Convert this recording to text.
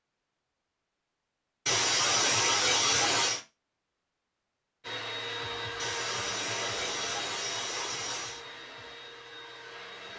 (no speech)